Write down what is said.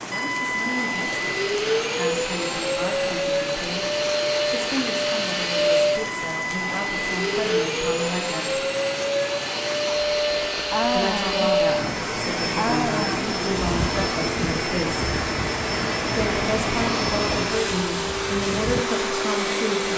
Life is very interesting. As for the art contribution, it's been expanded over years a bit, so new artists and careers have emerged. Natural products such as driven graphics in this case. Yeah, that's kind of about the dream. In a modern capitalistic